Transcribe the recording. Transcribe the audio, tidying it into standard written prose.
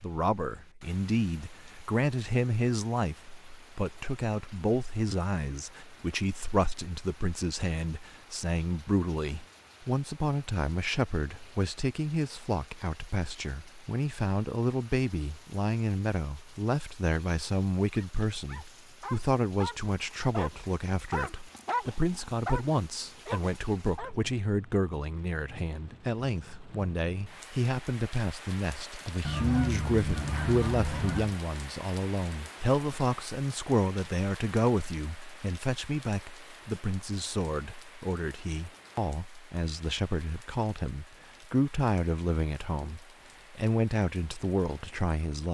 The robber, indeed, granted him his life, but took out both his eyes, which he thrust into the prince's hand, saying brutally, "Once upon a time a shepherd was taking his flock out to pasture, when he found a little baby lying in a meadow, left there by some wicked person, who thought it was too much trouble to look after it. The prince got up at once, and went to a brook which he heard gurgling near at hand. At length, one day, he happened to pass the nest of a huge griffin, who had left the young ones all alone. 'Tell the fox and the squirrel that they are to go with you, and fetch me back the prince's sword,' ordered he. All, as the shepherd had called him, grew tired of living at home, and went out into the world to try his luck.